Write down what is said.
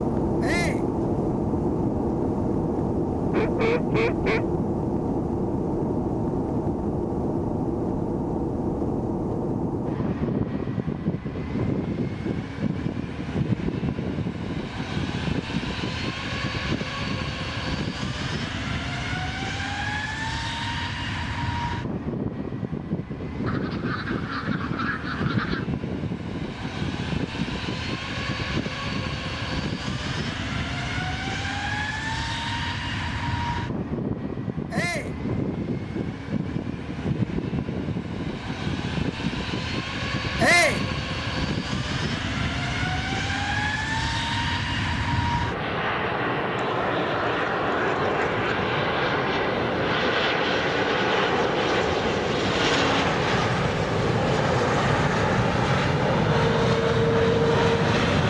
Hey!